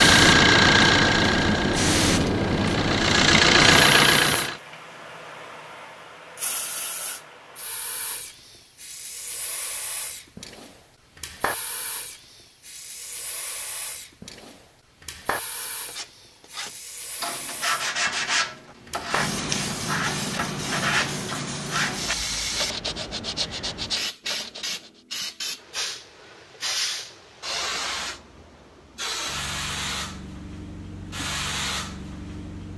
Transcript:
(no speech)